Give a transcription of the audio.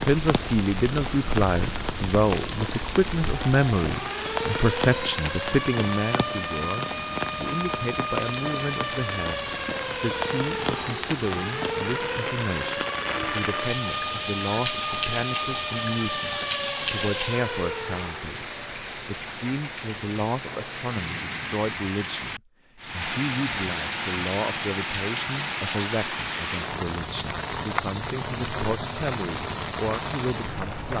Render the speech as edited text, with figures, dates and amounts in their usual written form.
Prince Vasily did not reply, though with a quickness of memory and perception befitting a man of the world, he indicated by a movement of the head that he were considering this information through the fenders of the laws of Copernicus and Newton, to Voltaire for example. It seemed that the laws of astronomy destroyed religion, and he utilized the law of gravitation as a weapon against religion, to do something to support his family, or he will become fly.